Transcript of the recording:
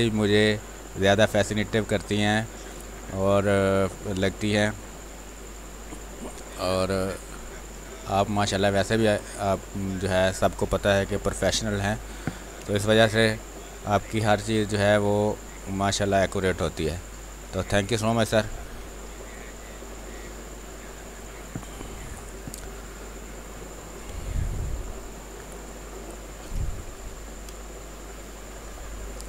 मुझे ज़्यादा फैसिनेटिव करती हैं और लगती हैं। और आप माशाल्लाह वैसे भी आप जो है सबको पता है कि प्रोफेशनल हैं, तो इस वजह से आपकी हर चीज़ जो है वो माशाल्लाह एक्यूरेट होती है। तो thank you so much sir.